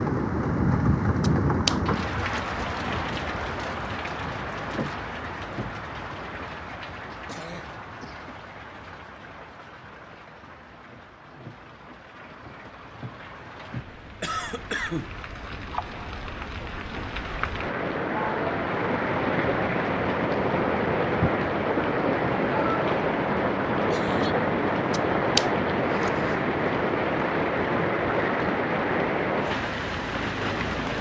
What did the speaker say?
(no speech)